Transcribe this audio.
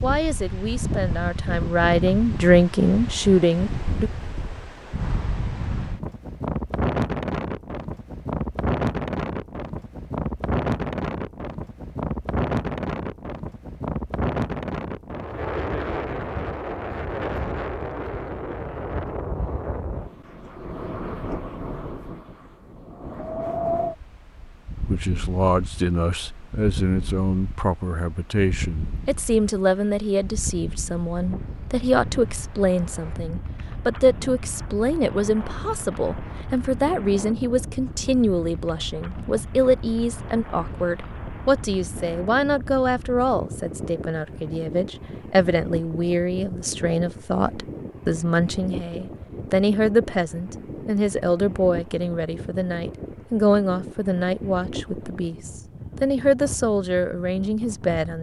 Why is it we spend our time riding, drinking, shooting? Which is lodged in us as in its own proper habitation. It seemed to Levin that he had deceived someone, that he ought to explain something, but that to explain it was impossible, and for that reason he was continually blushing, was ill at ease and awkward. "What do you say? Why not go after all?" said Stepan Arkadyevitch, evidently weary of the strain of thought, was munching hay. Then he heard the peasant and his elder boy getting ready for the night, and going off for the night watch with the beasts. Then he heard the soldier arranging his bed on